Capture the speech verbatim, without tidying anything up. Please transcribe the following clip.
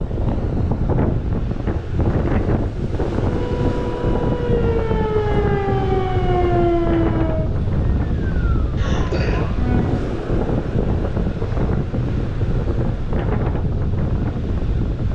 (no speech)